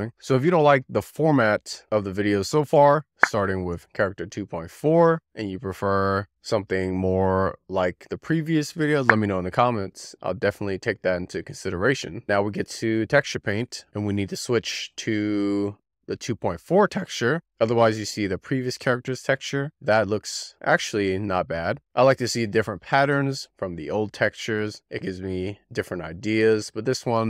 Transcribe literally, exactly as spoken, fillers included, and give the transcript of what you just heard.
So if you don't like the format of the video so far, starting with character two point four, and you prefer something more like the previous videos, let me know in the comments. I'll definitely take that into consideration. Now we get to texture paint, and we need to switch to the two point four texture. Otherwise, you see the previous character's texture. That looks actually not bad. I like to see different patterns from the old textures. It gives me different ideas, but this one